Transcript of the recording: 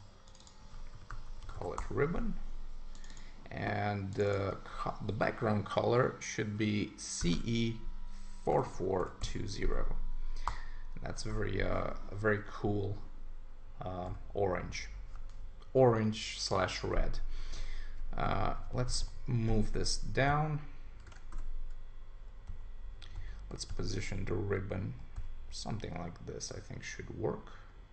call it ribbon, and the background color should be CE4420. That's a very cool orange/red. Let's move this down. Let's position the ribbon something like this. I think should work.